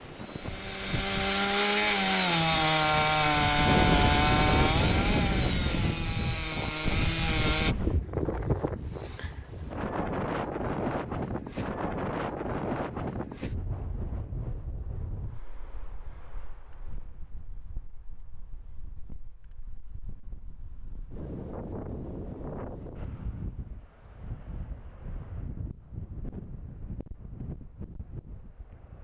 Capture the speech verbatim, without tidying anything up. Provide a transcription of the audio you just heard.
(no speech)